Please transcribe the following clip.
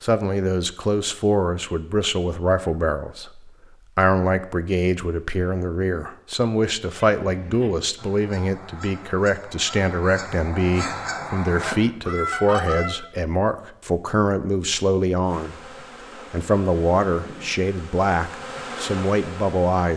Suddenly those close forests would bristle with rifle barrels. Iron-like brigades would appear in the rear. Some wished to fight like duelists, believing it to be correct to stand erect and be, from their feet to their foreheads, a mark. Full current moved slowly on, and from the water, shaded black, some white bubble-eyed